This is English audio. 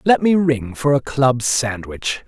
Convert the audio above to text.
Let me ring for a club sandwich.